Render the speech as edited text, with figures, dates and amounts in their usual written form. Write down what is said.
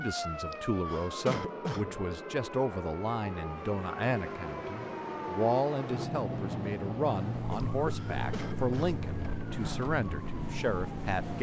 citizens of Tularosa, which was just over the line in Dona Ana County, Wall and his helpers made a run on horseback for Lincoln to surrender to Sheriff Pat